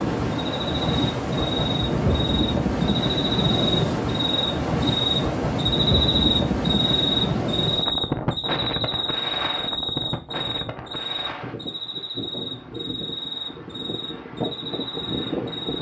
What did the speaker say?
(no speech)